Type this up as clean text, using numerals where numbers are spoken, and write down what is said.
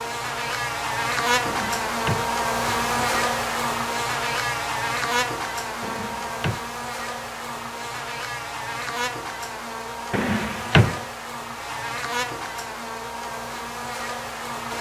(no speech)